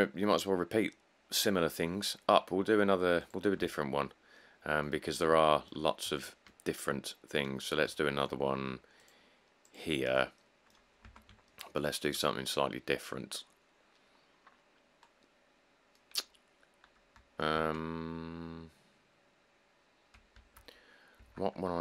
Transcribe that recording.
You might as well repeat similar things up. We'll do a different one, because there are lots of different things. So let's do another one here, but let's do something slightly different. What